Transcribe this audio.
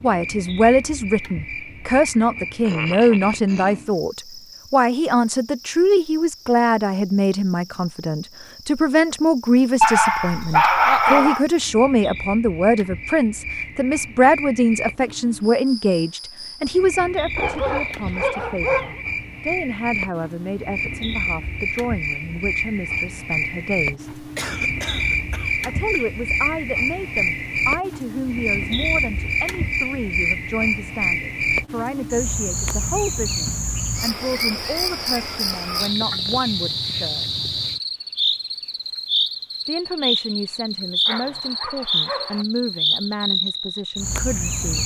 Why, it is well it is written, curse not the king, no, not in thy thought. Why, he answered that truly he was glad I had made him my confidant, to prevent more grievous disappointment, for he could assure me upon the word of a prince that Miss Bradwardine's affections were engaged, and he was under a particular promise to favour her. Dane had, however, made efforts in behalf of the drawing-room in which her mistress spent her days. I tell you, it was I that made them, I to whom he owes more than to any three who have joined the Standard, for I negotiated the whole business, and brought in all the Perthshire men when not one would have stirred. The information you sent him is the most important and moving a man in his position could receive.